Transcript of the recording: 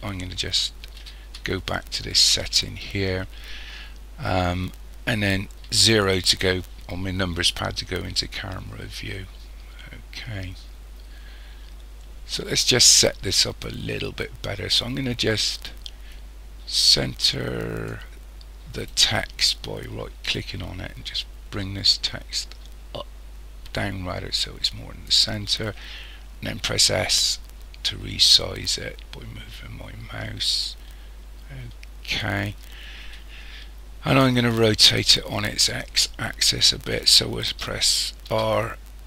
I'm going to just go back to this setting here, and then 0 to go on my numbers pad to go into camera view. Okay, so let's just set this up a little bit better. So I'm going to just center the text by right clicking on it and just bring this text up, down rather, so it's more in the center, and then press S to resize it by moving my mouse. Okay, and I'm going to rotate it on its X-axis a bit, so we'll press R